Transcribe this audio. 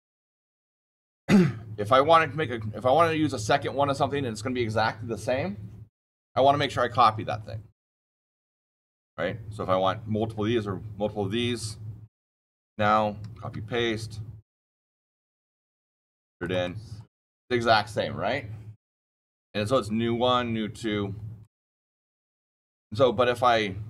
if I want to use a second one of something and it's going to be exactly the same, I want to make sure I copy that thing. Right? So if I want multiple of these or multiple of these, now copy paste, put it in. It's the exact same, right? And so it's new 1, new 2. And so, but if I